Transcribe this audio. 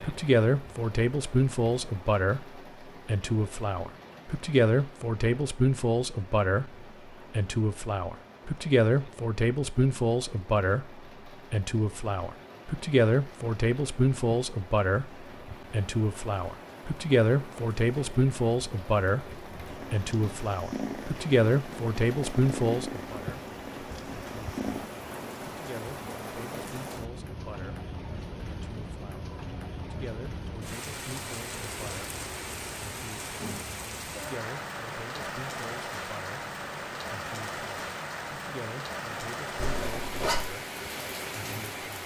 Put together 4 tablespoonfuls of butter and 2 of flour. Put together 4 tablespoonfuls of butter and 2 of flour. Put together 4 tablespoonfuls of butter and 2 of flour. Put together 4 tablespoonfuls of butter and 2 of flour. Put together 4 tablespoonfuls of butter and 2 of flour. Put together 4 tablespoonfuls of butter. Together 4 tablespoonfuls of butter and 2 of flour. Together 4 tablespoonfuls of butter and 2 of flour. Together 4 tablespoonfuls of butter and 2 of flour.